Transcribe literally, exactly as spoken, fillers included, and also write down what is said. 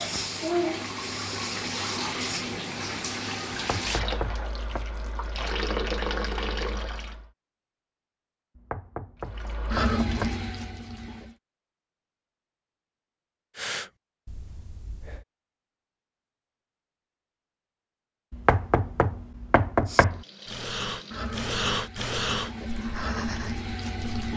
(no speech)